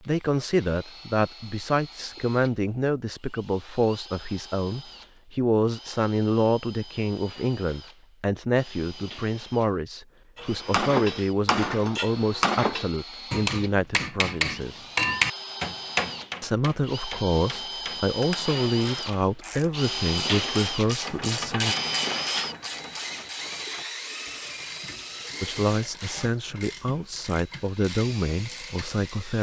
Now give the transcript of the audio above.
They considered that besides commanding no despicable force of his own, he was son-in-law to the King of England, and nephew to Prince Maurice, whose authority was become almost absolute in the United Provinces. As a matter of course, I also leave out everything which refers to insanity, which lies essentially outside of the domain of psychotherapy.